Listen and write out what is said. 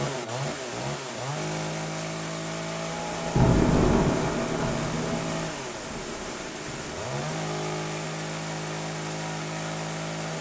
(no speech)